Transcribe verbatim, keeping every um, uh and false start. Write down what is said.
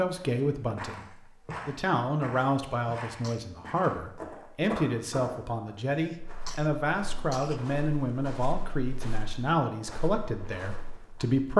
was gay with bunting. The town, aroused by all this noise in the harbor, emptied itself upon the jetty, and a vast crowd of men and women of all creeds and nationalities collected there to be present.